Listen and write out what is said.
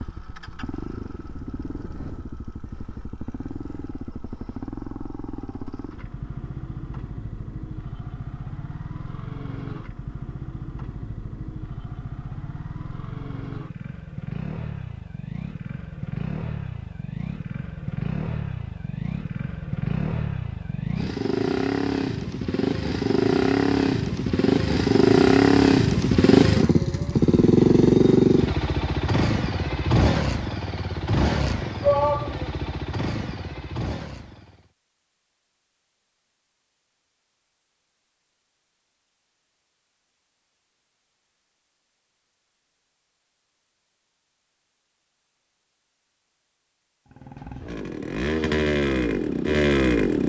(no speech)